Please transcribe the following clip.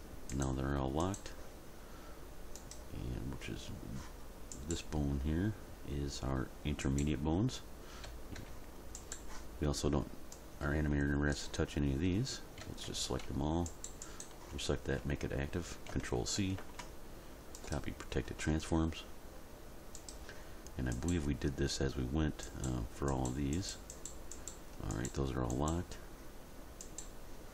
Now they're all locked, and which is this bone here is our intermediate bones. We also don't, our animator never has to touch any of these. Let's just select them all. We select that, make it active. Control C, copy protected transforms. And I believe we did this as we went for all of these. Alright, those are all locked.